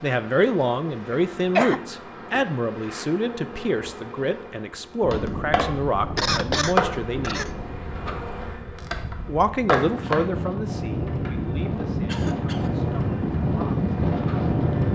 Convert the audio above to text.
They have very long and very thin roots, admirably suited to pierce the grit and explore the cracks in the rock to find the moisture they need. Walking a little further from the sea, we leave the sandy, unknown stone and rock.